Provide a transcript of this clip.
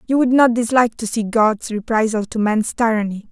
You would not dislike to see God's reprisal to man's tyranny.